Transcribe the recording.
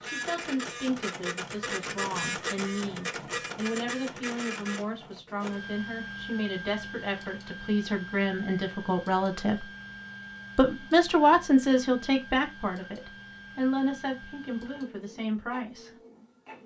She felt instinctively that this was wrong and mean, and whenever the feeling of remorse was strong within her, she made a desperate effort to please her grim and difficult relative. "But Mr. Watson says he'll take back part of it, and let us have pink and blue for the same price."